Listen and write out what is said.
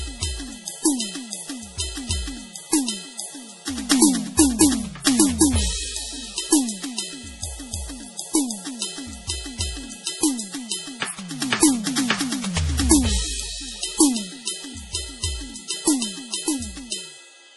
(no speech)